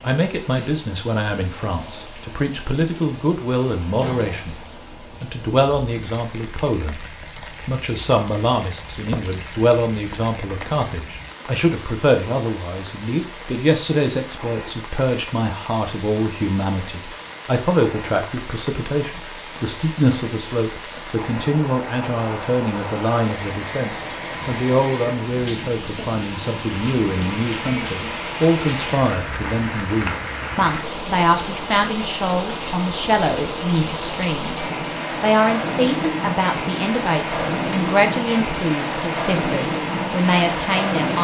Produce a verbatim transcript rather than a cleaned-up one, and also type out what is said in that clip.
I make it my business when I am in France to preach political goodwill and moderation, and to dwell on the example of Poland, much as some alarmists in England dwell on the example of Carthage. I should have preferred it otherwise, indeed, but yesterday's exploits have purged my heart of all humanity. I followed the track with precipitation. The steepness of the slope, the continual agile turning of the line of the descent, and the old unwearied hope of finding something new in a new country, all conspired to lend me wings. Plants they are to be found in shoals on the shallows near to streams. They are in season about the end of April and gradually improve till February, when they attain their